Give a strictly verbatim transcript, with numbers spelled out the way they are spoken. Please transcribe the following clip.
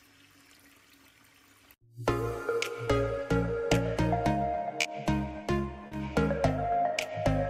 (no speech)